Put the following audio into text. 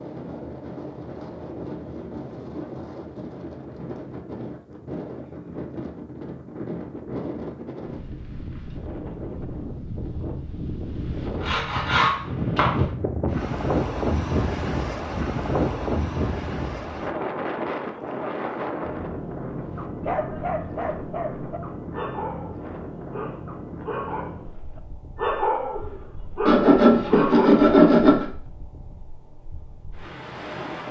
(no speech)